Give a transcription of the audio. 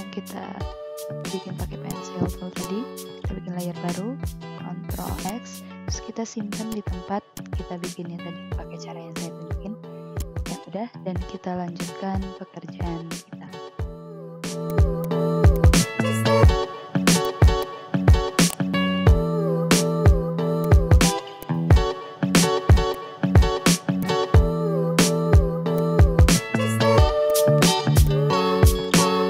kita bikin pakai pensil tool tadi, kita bikin layer baru, Ctrl X, terus kita simpan di tempat kita bikinnya tadi pakai cara yang saya tunjukin. Ya udah, dan kita lanjutkan pekerjaan kita.